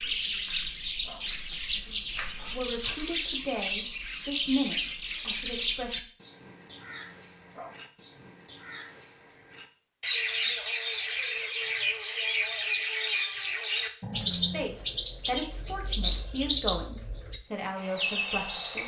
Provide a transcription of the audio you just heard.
were repeated today, this minute, I should express space. That it's fortunate he is going, said Alyosha breathlessly.